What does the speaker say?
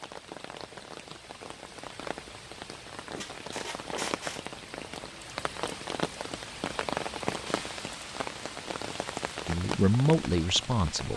Remotely responsible.